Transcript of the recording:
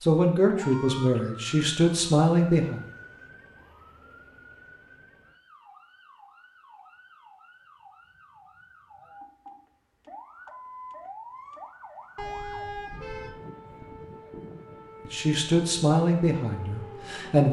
So when Gertrude was married, she stood smiling behind. She stood smiling behind her, and